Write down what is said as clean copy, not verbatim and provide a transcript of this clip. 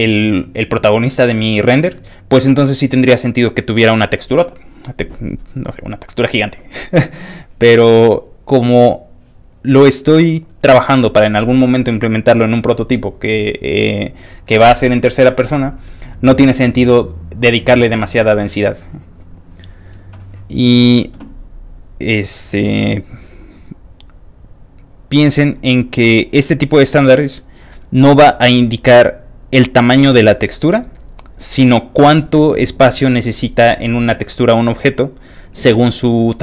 el protagonista de mi render, pues entonces sí tendría sentido que tuviera una textura, no sé, una textura gigante. Pero como lo estoy trabajando para en algún momento implementarlo en un prototipo que va a ser en tercera persona, no tiene sentido dedicarle demasiada densidad. Y piensen en que este tipo de estándares no va a indicar el tamaño de la textura, sino cuánto espacio necesita en una textura un objeto según su